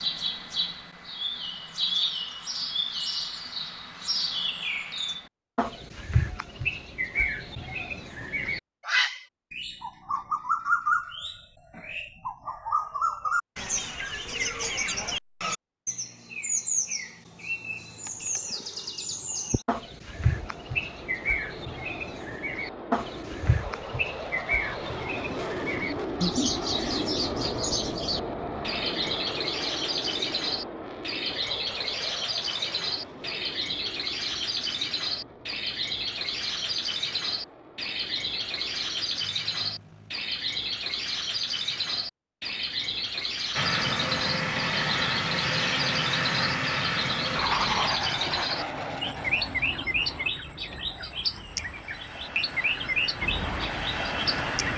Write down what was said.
(no speech)